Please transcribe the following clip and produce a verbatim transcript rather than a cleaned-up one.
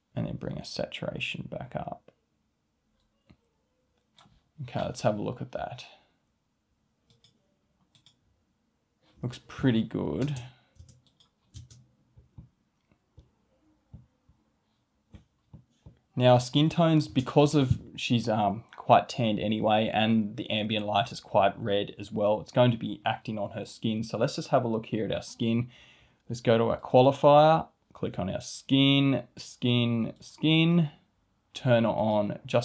and then bring our saturation back up. Okay, let's have a look at that. Looks pretty good. Now skin tones, because of she's um, quite tanned anyway, and the ambient light is quite red as well, it's going to be acting on her skin. So let's just have a look here at our skin. Let's go to our qualifier, click on our skin, skin, skin, turn on just